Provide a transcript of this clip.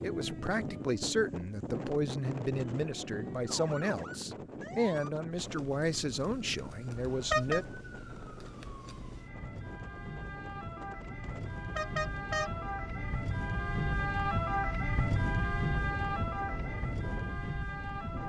It was practically certain that the poison had been administered by someone else. And on Mr. Weiss's own showing, there was no...